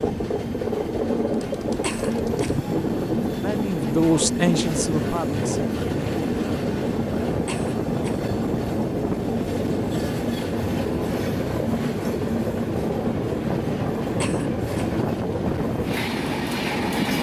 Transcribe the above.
Maybe those ancient sewer pipes.